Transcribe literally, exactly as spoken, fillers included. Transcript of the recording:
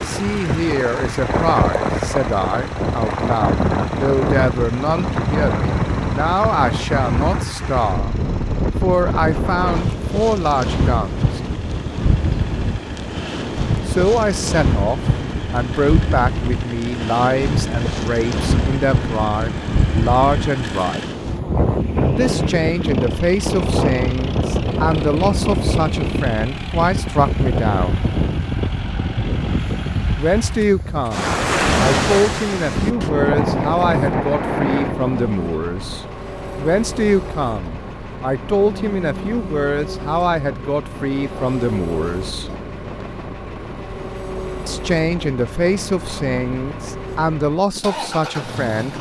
"See, here is a prize," said I, out loud, though there were none to hear me. "Now I shall not starve," for I found four large guns. So I set off, and brought back with me limes and grapes in their prime, large and ripe. This change in the face of things, and the loss of such a friend, quite struck me down. "Whence do you come?" I told him in a few words how I had got free from the Moors. "Whence do you come?" I told him in a few words how I had got free from the Moors. This change in the face of things, and the loss of such a friend,